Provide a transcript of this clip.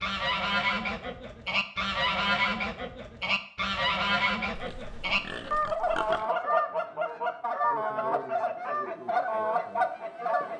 (no speech)